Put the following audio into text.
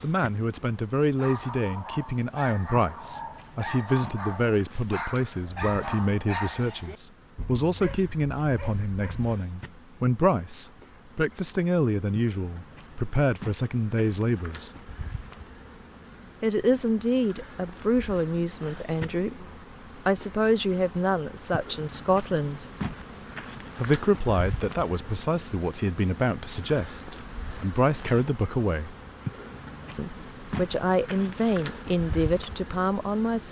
The man, who had spent a very lazy day in keeping an eye on Bryce, as he visited the various public places whereat he made his researches, was also keeping an eye upon him next morning, when Bryce, breakfasting earlier than usual, prepared for a second day's labours. "It is indeed a brutal amusement, Andrew. I suppose you have none such in Scotland." The vicar replied that that was precisely what he had been about to suggest, and Bryce carried the book away, which I in vain endeavoured to palm on myself.